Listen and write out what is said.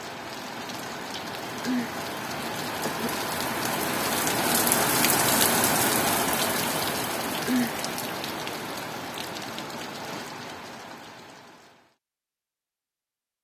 (no speech)